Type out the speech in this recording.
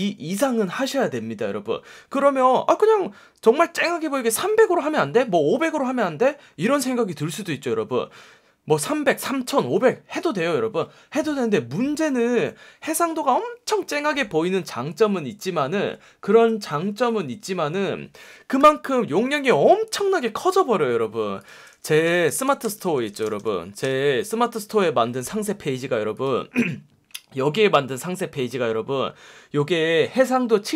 이상은 하셔야 됩니다, 여러분. 그러면 그냥 정말 쨍하게 보이게 300으로 하면 안 돼? 뭐 500으로 하면 안 돼? 이런 생각이 들 수도 있죠, 여러분. 뭐 300, 3000, 500 해도 돼요, 여러분. 해도 되는데 문제는 해상도가 엄청 쨍하게 보이는 장점은 있지만은 그만큼 용량이 엄청나게 커져버려요, 여러분. 제 스마트 스토어 있죠, 여러분. 제 스마트 스토어에 만든 상세 페이지가 여러분 여기에 만든 상세 페이지가 여러분 요게 해상도